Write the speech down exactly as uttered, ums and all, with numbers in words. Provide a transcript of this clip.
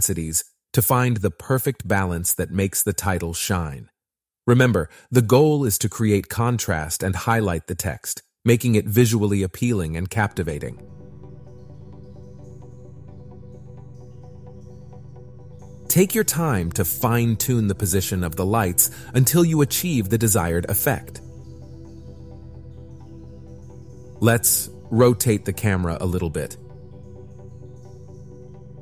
complexities to find the perfect balance that makes the title shine. Remember, the goal is to create contrast and highlight the text, making it visually appealing and captivating. Take your time to fine-tune the position of the lights until you achieve the desired effect. Let's rotate the camera a little bit.